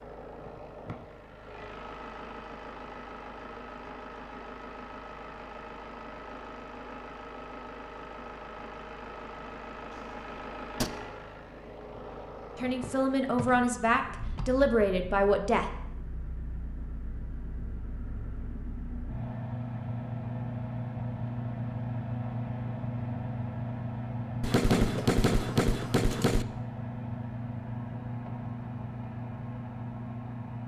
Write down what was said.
Turning Philemon over on his back, deliberated by what death.